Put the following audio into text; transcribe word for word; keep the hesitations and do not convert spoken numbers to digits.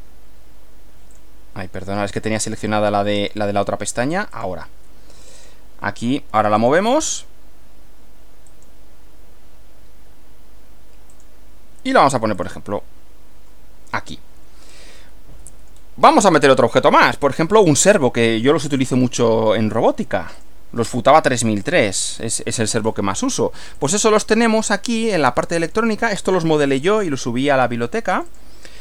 Ay, perdona, es que tenía seleccionada la de la, de la otra pestaña. Ahora. Aquí, ahora la movemos. Y la vamos a poner, por ejemplo, aquí. Vamos a meter otro objeto más. Por ejemplo, un servo, que yo los utilizo mucho en robótica. Los Futaba tres mil tres, es, es el servo que más uso. Pues eso los tenemos aquí en la parte de electrónica. Esto los modelé yo y los subí a la biblioteca.